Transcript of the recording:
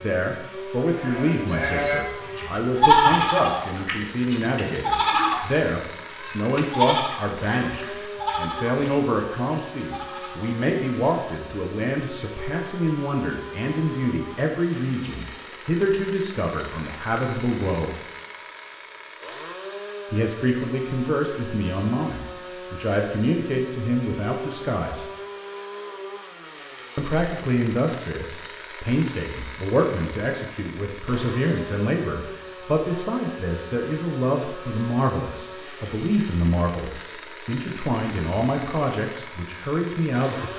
There, for which you leave, my sister, I will put some trust in the preceding navigator. There, snow and frost are banished, and sailing over a calm sea, we may be wafted to a land surpassing in wonders and in beauty every region hitherto discovered on the habitable globe. He has frequently conversed with me on mine, which I have communicated to him without disguise. I'm practically industrious, painstaking, a workman to execute with perseverance and labor, but besides this there is a love for the marvelous, a belief in the marvelous, intertwined in all my projects, which hurries me out of the